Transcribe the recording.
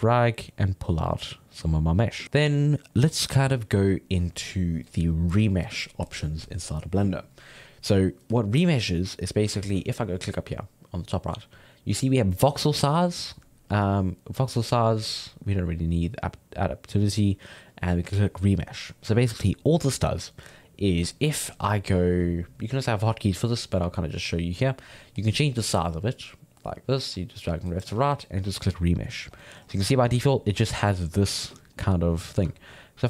brag and pull out some of my mesh. Then let's kind of go into the remesh options inside of Blender. So what remesh is basically, if I go click up here on the top right, you see we have voxel size. Voxel size, we don't really need adaptivity, and we can click remesh. So basically all this does is if I go, you can also have hotkeys for this, but I'll kind of just show you here. You can change the size of it like this. You just drag from left to right and just click remesh. So you can see by default, it just has this kind of thing. So